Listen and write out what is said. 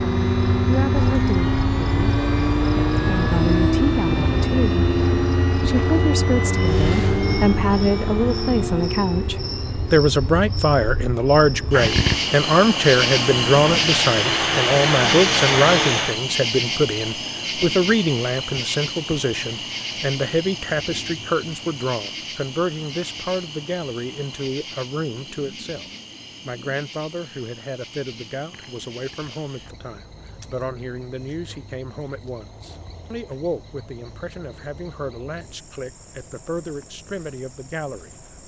You haven't lived in it before. I got a new tea gown out, too. She pulled her skirts together and patted a little place on the couch. There was a bright fire in the large grate. An armchair had been drawn up beside it, and all my books and writing things had been put in, with a reading lamp in the central position, and the heavy tapestry curtains were drawn, converting this part of the gallery into a room to itself. My grandfather, who had had a fit of the gout, was away from home at the time, but on hearing the news he came home at once. He awoke with the impression of having heard a latch click at the further extremity of the gallery,